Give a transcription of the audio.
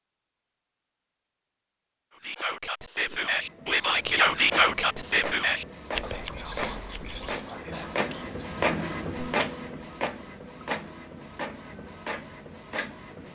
(no speech)